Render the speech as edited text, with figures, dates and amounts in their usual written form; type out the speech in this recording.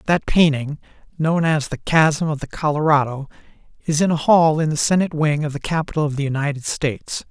That painting, known as The Chasm of the Colorado, is in a hall in the Senate wing of the Capitol of the United States.